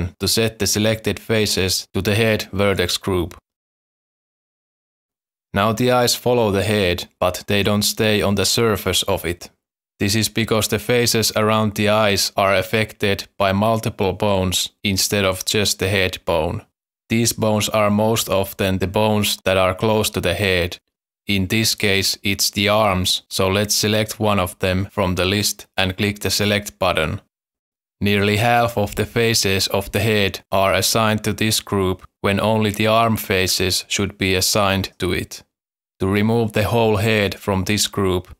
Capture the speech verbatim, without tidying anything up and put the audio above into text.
to set the selected faces to the head vertex group. Now the eyes follow the head, but they don't stay on the surface of it. This is because the faces around the eyes are affected by multiple bones instead of just the head bone. These bones are most often the bones that are close to the head. In this case, it's the arms, so let's select one of them from the list and click the Select button. Nearly half of the faces of the head are assigned to this group when only the arm faces should be assigned to it. To remove the whole head from this group,